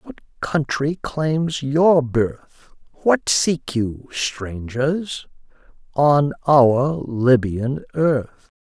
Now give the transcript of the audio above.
What country claims your birth? What seek you, strangers, on our Libyan earth?